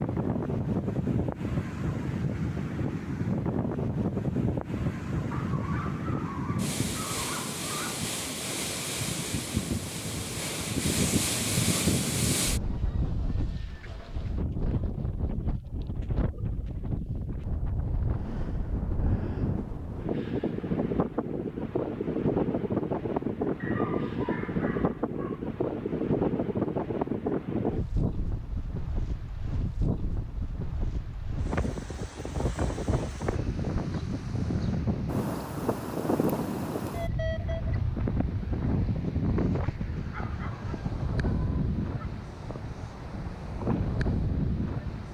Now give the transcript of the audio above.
(no speech)